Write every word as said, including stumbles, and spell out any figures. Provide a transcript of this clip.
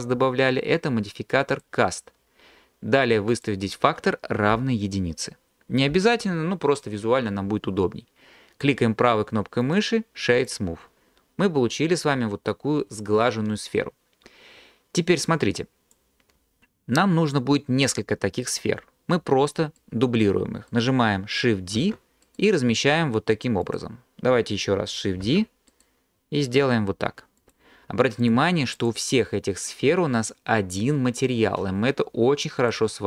добавляли, это модификатор cast. Далее выставить здесь фактор равный единице. Не обязательно, но просто визуально нам будет удобней. Кликаем правой кнопкой мыши Shade Smooth. Мы получили с вами вот такую сглаженную сферу. Теперь смотрите. Нам нужно будет несколько таких сфер. Мы просто дублируем их. Нажимаем Shift-D и размещаем вот таким образом. Давайте еще раз Shift-D и сделаем вот так. Обратите внимание, что у всех этих сфер у нас один материал, и мы это очень хорошо с вами